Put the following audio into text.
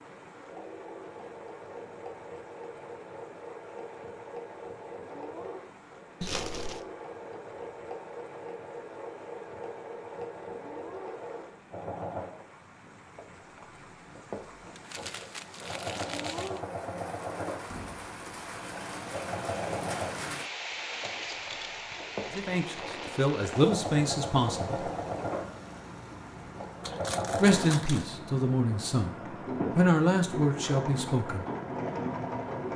As if anxious to fill as little space as possible. Rest in peace till the morning sun, when our last words shall be spoken.